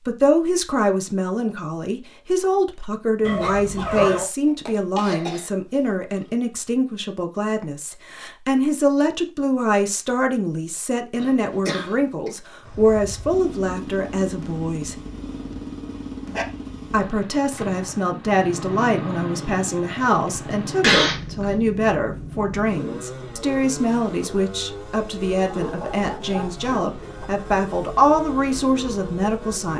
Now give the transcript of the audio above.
But though his cry was melancholy, his old puckered and wizened face seemed to be aligned with some inner and inextinguishable gladness, and his electric blue eyes, startlingly set in a network of wrinkles, were as full of laughter as a boy's. I protest that I have smelt Daddy's delight when I was passing the house, and took it, till I knew better, for drains, mysterious maladies which, up to the advent of Aunt Jane's Jalap, have baffled all the resources of medical science.